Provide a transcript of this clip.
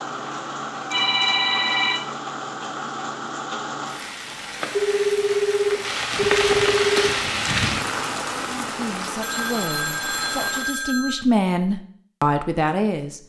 Such a role, such a distinguished man, died without heirs.